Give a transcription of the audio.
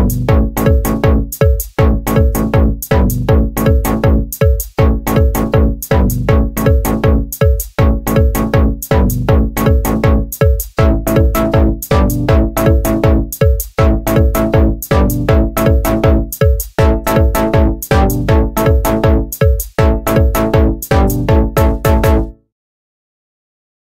(no speech)